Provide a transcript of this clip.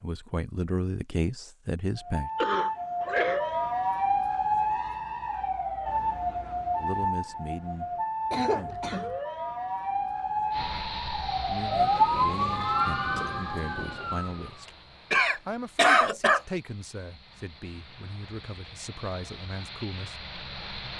It was quite literally the case that his Little Miss Maiden compared to his final waist. I am afraid that seat's taken, sir, said B, when he had recovered his surprise at the man's coolness.